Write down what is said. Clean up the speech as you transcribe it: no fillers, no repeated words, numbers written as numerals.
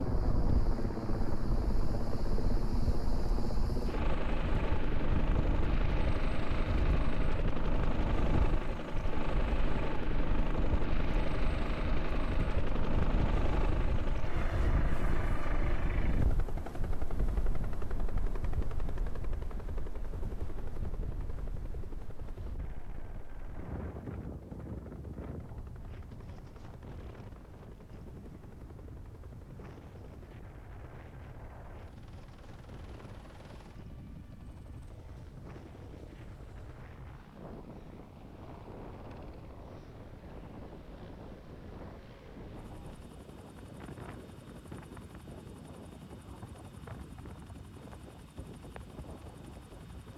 (no speech)